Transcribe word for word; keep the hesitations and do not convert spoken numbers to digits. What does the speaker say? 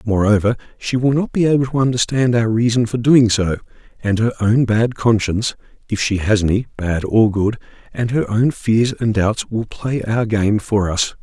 Moreover, she will not be able to understand our reason for doing so, and her own bad conscience, if she has any, bad or good, and her own fears and doubts will play our game for us.